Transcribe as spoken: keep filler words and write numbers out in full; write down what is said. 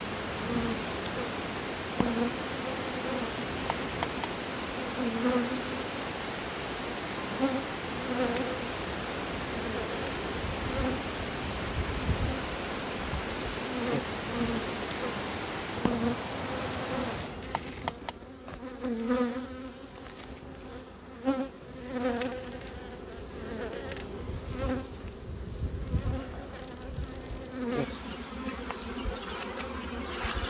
(no speech)